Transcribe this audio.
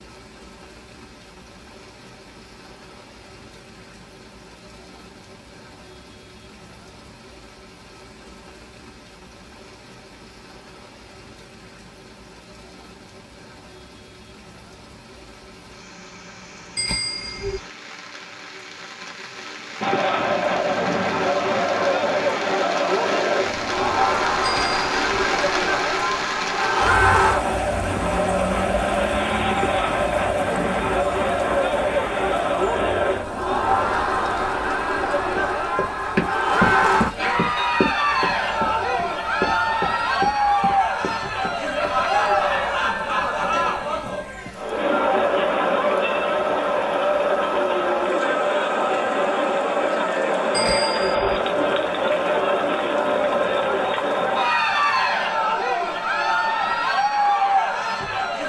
(no speech)